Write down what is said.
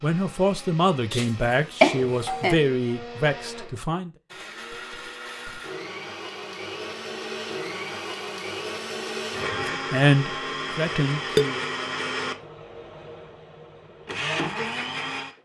When her foster mother came back, she was very vexed to find it. And threatened to